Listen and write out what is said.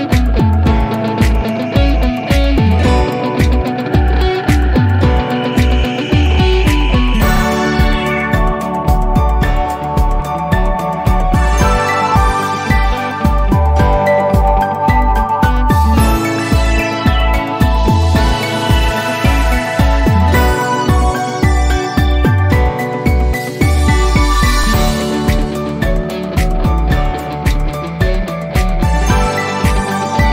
(no speech)